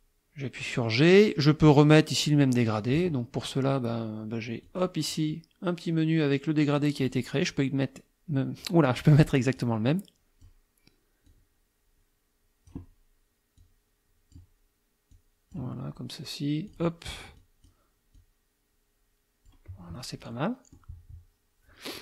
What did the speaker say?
J'appuie sur G, je peux remettre ici le même dégradé, donc pour cela, j'ai hop ici un petit menu avec le dégradé qui a été créé, je peux mettre exactement le même. Voilà, comme ceci, hop. Voilà, c'est pas mal.